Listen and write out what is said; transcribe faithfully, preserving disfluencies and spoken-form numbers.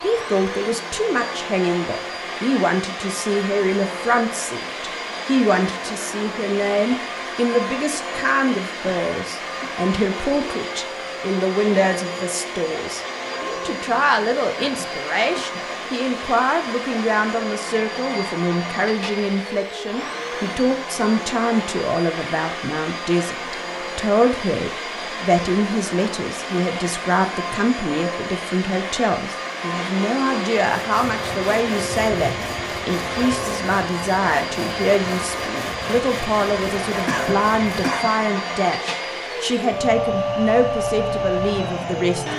He thought there was too much hanging back. He wanted to see her in a front seat. He wanted to see her name in the biggest kind of bows, and her portrait in the windows of the stores. To try a little inspiration, he inquired, looking round on the circle with an encouraging inflection. He talked some time to Olive about Mount Desert, told her that in his letters he had described the company at the different hotels. You have no idea how much the way you say that increases my desire to hear you speak. Little Paula, with a sort of blind, defiant dash, she had taken no perceptible leave of the rest